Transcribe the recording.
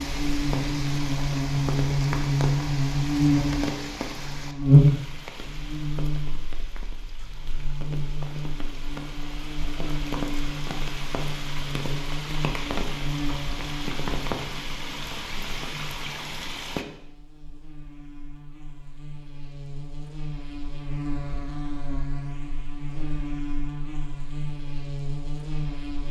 (no speech)